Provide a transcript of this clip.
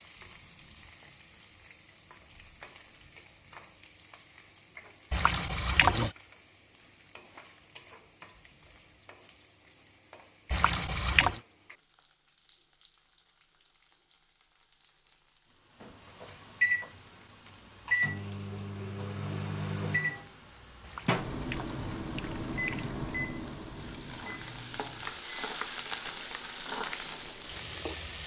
(no speech)